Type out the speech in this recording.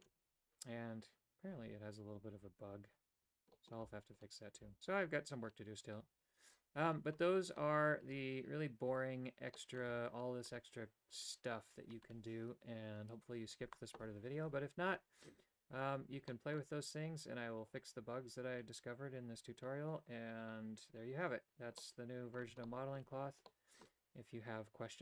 And apparently it has a little bit of a bug. So I'll have to fix that too. So I've got some work to do still. But those are the really boring extra, all this extra stuff that you can do. And hopefully you skipped this part of the video. But if not, you can play with those things and I will fix the bugs that I discovered in this tutorial. And there you have it. That's the new version of Modeling Cloth. If you have questions,